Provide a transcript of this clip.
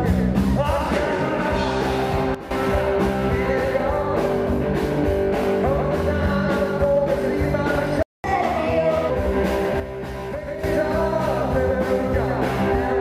(no speech)